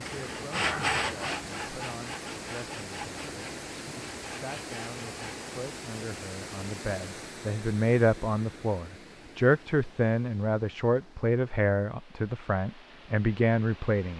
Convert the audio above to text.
Sat down with his foot under her on the bed that had been made up on the floor, jerked her thin and rather short plait of hair to the front, and began replaiting